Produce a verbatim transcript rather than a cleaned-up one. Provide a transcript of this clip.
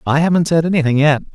I haven't said anything yet.